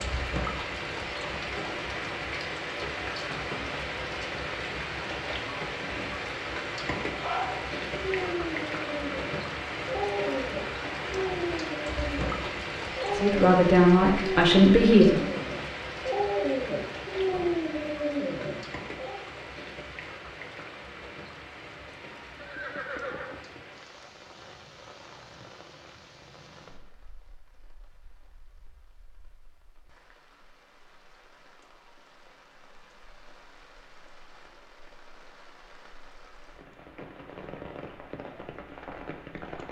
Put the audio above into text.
Rather downright, I shouldn't be here.